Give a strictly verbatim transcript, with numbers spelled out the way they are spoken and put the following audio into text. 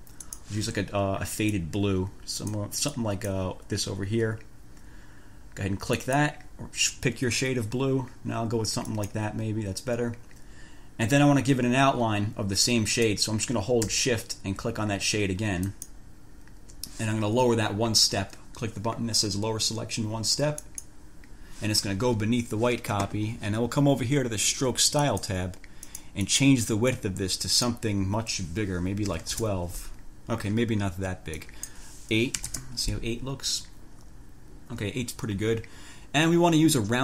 Use like a, uh, a faded blue, some, something like uh, this over here. Go ahead and click that, or pick your shade of blue. Now I'll go with something like that maybe, that's better. And then I want to give it an outline of the same shade, so I'm just going to hold Shift and click on that shade again. And I'm going to lower that one step. Click the button that says Lower Selection one step. And it's going to go beneath the white copy. And then we'll come over here to the Stroke Style tab and change the width of this to something much bigger, maybe like twelve. Okay, maybe not that big. eight. Let's see how eight looks. Okay, eight's pretty good. And we want to use a round